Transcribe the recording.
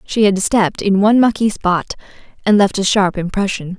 She had stepped in one mucky spot and left a sharp impression.